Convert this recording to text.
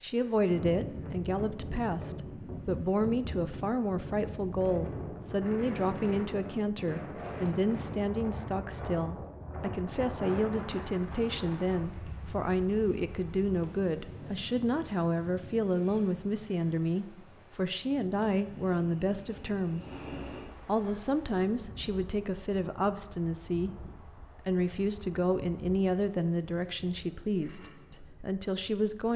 She avoided it and galloped past, but bore me to a far more frightful goal, suddenly dropping into a canter, and then standing stock still. I confess I yielded to temptation then, for I knew it could do no good. I should not, however, feel alone with Missy under me, for she and I were on the best of terms, although sometimes she would take a fit of obstinacy and refuse to go in any other than the direction she pleased, until she was going